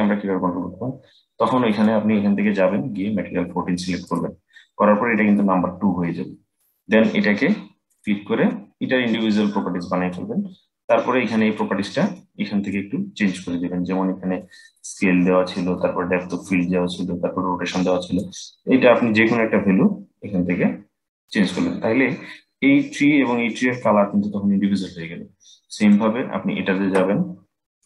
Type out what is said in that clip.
আমরা কিভাবে কন্ট্রোল করব তখন এখানে আপনি এখান থেকে যাবেন গিয়ে ম্যাটেরিয়াল 14 সিলেক্ট করবেন করার পর এটা কিন্তু নাম্বার 2 হয়ে যাবে দেন এটাকে ফিট করে এটার ইন্ডিভিজুয়াল প্রপার্টিজ বানিয়ে ফেলবেন তারপরে এখানে এই প্রপার্টিজটা এখান থেকে একটু চেঞ্জ করে দিবেন যেমন এখানে স্কেল দেওয়া ছিল তারপর ডেপথ অফ ফিল্ড দেওয়া ছিল তারপর রোটেশন দেওয়া ছিল এটা আপনি যে কোনো একটা ভ্যালু এখান থেকে চেঞ্জ করলেন তাহলে এই ট্রি এবং এই ট্রি এর কালার কিন্তু তখন ইন্ডিভিজুয়াল হয়ে গেল সেম ভাবে আপনি এটাতে যাবেন